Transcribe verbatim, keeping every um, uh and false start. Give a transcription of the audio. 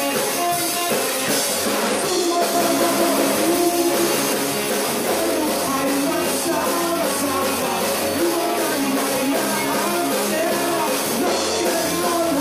(no speech)